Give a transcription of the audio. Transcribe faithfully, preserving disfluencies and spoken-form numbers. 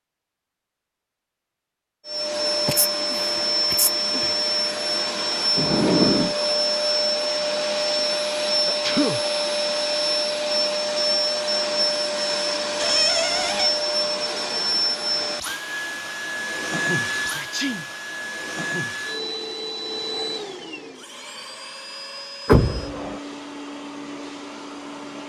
(no speech)